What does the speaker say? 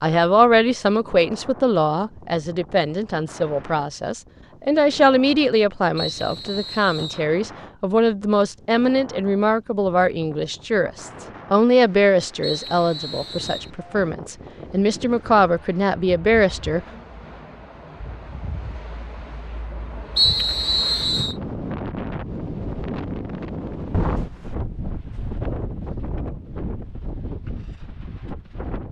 I have already some acquaintance with the law as a defendant on civil process, and I shall immediately apply myself to the commentaries of one of the most eminent and remarkable of our English jurists. Only a barrister is eligible for such preferments, and Mr. Micawber could not be a barrister